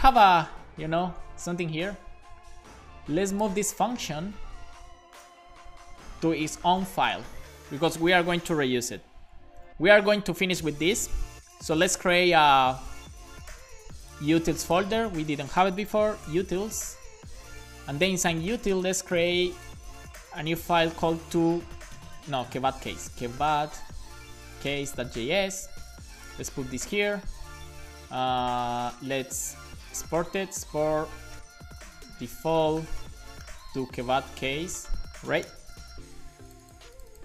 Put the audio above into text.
have a, you know, something here. Let's move this function to its own file, because we are going to reuse it. We are going to finish with this. So let's create a utils folder. We didn't have it before, utils. And then inside util, let's create a new file called kevat case.js. Let's put this here. Let's export it, export default to kevat case, right?